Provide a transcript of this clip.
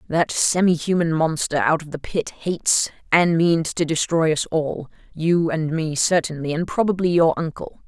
That semi-human monster out of the pit hates and means to destroy us all. You and me, certainly, and probably your uncle.